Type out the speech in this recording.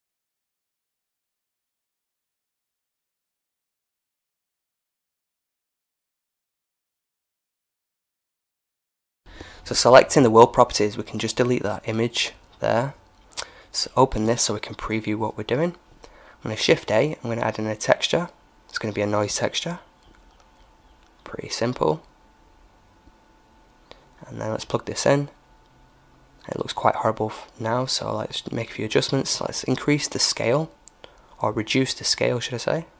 So selecting the world properties, we can just delete that image there. So open this so we can preview what we're doing. I'm going to Shift A, I'm going to add in a texture. It's going to be a noise texture. Pretty simple. And then let's plug this in. It looks quite horrible now, so let's make a few adjustments. Let's increase the scale, or reduce the scale should I say.